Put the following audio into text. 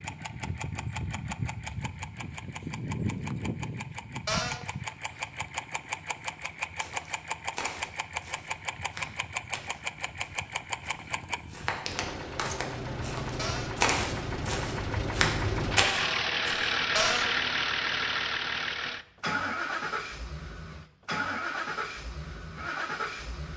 (no speech)